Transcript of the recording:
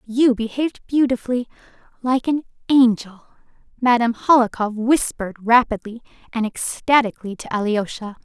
You behaved beautifully, like an angel," Madame Holikov whispered rapidly and ecstatically to Alyosha.